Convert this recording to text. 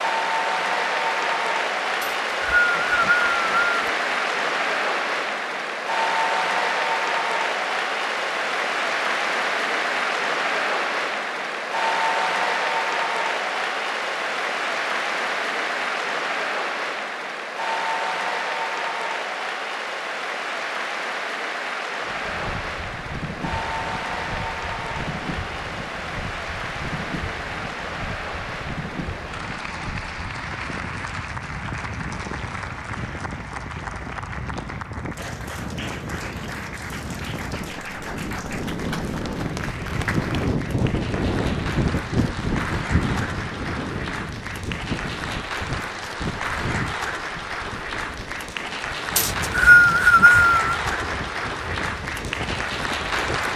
(no speech)